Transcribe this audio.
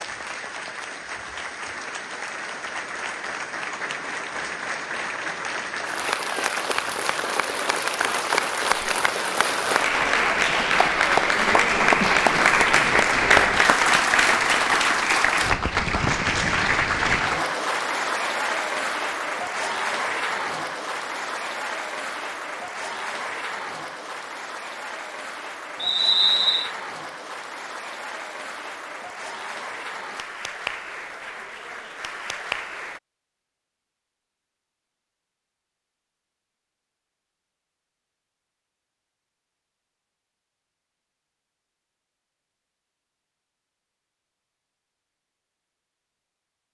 (no speech)